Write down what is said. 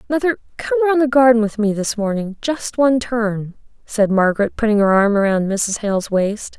"Mother, come around the garden with me this morning, just one turn," said Margaret, putting her arm around Mrs. Hale's waist.